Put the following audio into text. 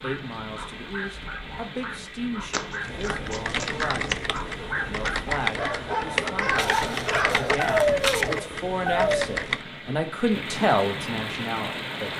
8 miles to the east, a big steamship was visible on the horizon. No flag was flying again. Its fore and aft sail, and I couldn't tell its nationality, but